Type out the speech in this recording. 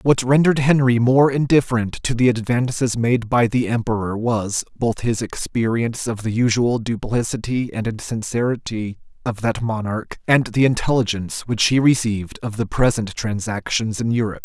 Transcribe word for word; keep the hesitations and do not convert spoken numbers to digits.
What rendered Henry more indifferent to the advances made by the emperor was both his experience of the usual duplicity and insincerity of that monarch, and the intelligence which he received of the present transactions in Europe.